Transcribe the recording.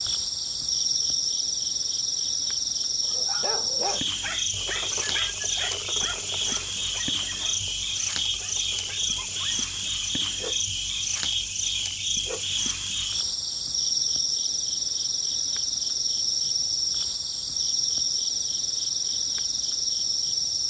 (no speech)